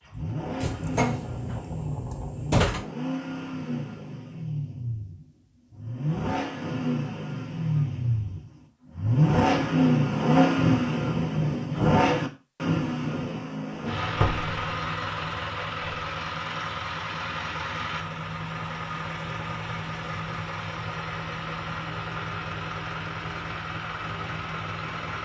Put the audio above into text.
(no speech)